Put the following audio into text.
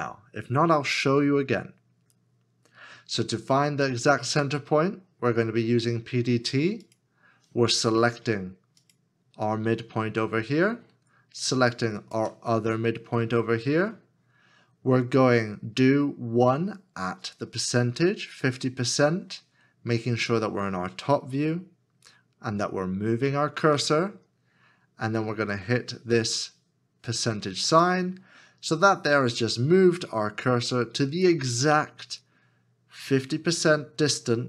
now. If not, I'll show you again. So to find the exact center point, we're going to be using PDT. We're selecting our midpoint over here, selecting our other midpoint over here. We're going do 1 at the percentage, 50%, making sure that we're in our top view and that we're moving our cursor. And then we're going to hit this percentage sign. So that there has just moved our cursor to the exact 50% distance